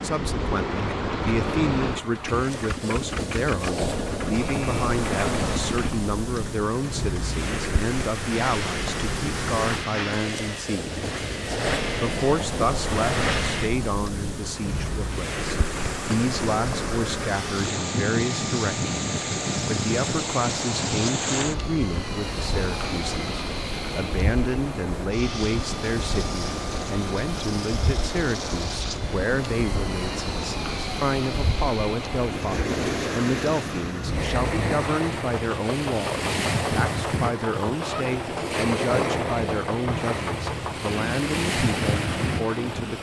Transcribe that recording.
Subsequently, the Athenians returned with most of their army, leaving behind them a certain number of their own citizens and of the allies to keep guard by land and sea. The force thus left stayed on and besieged the place. These last were scattered in various directions, but the upper classes came to an agreement with the Syracusans, abandoned and laid waste their city, and went and lived at Syracuse, where they were made citizens. Shrine of Apollo at Delphi, and the Delphians shall be governed by their own laws, taxed by their own state, and judged by their own judges, the land and the people according to the